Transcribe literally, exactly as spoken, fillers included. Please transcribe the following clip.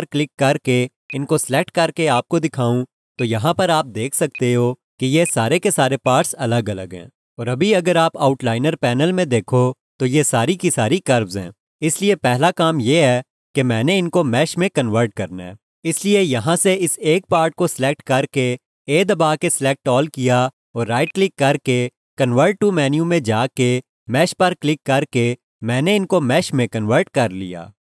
Click करके इनको select करके आपको दिखाऊं तो यहाँ पर आप देख सकते हो कि ये सारे के सारे पार्ट्स अलग अलग हैं। और अभी अगर आप आउटलाइनर पैनल में देखो तो ये सारी की सारी कर्व्स हैं। इसलिए पहला काम ये है कि मैंने इनको मैश में कन्वर्ट करना है। इसलिए यहाँ से इस एक पार्ट को सिलेक्ट करके ए दबा के सिलेक्ट ऑल किया और राइट क्लिक करके कन्वर्ट टू मेन्यू में जाके मैश पर क्लिक करके मैंने इनको मैश में कन्वर्ट कर लिया।